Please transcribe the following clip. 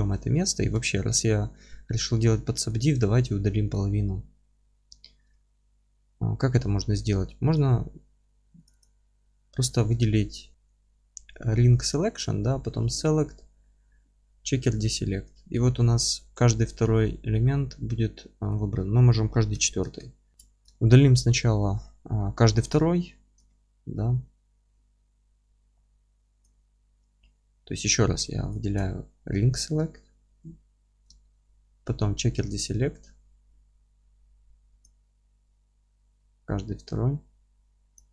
это место. И вообще, раз я решил делать подсобдив, давайте удалим половину. Как это можно сделать? Можно просто выделить link selection, да, потом select, checker deselect. И вот у нас каждый второй элемент будет выбран. Мы можем каждый четвертый. Удалим сначала каждый второй, да. То есть еще раз я выделяю link select, потом checker deselect, каждый второй.